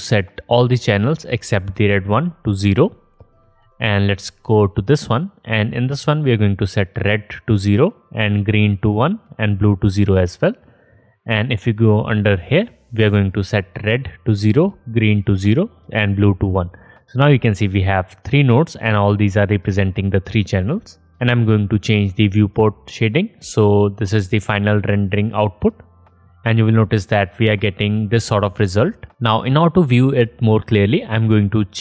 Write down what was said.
set all the channels except the red one to 0. And let's go to this one, and in this one we are going to set red to 0 and green to 1 and blue to 0 as well. And if you go under here, we are going to set red to 0, green to 0 and blue to 1. So now you can see we have 3 nodes and all these are representing the 3 channels. And I'm going to change the viewport shading. So this is the final rendering output. And you will notice that we are getting this sort of result. Now in order to view it more clearly, I'm going to